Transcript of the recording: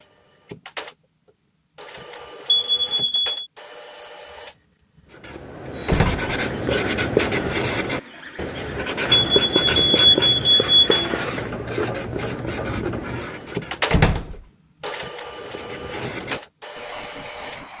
(no speech)